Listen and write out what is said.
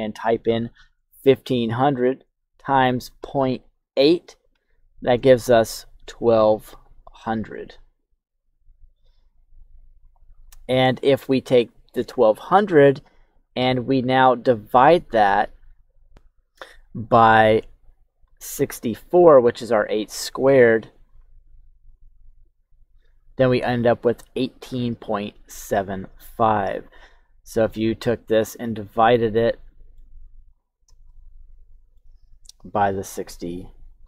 and type in 1500 times 0.8. That gives us 1200. And if we take the 1200 and we now divide that by 64, which is our 8 squared, then we end up with 18.75. So if you took this and divided it by the 64,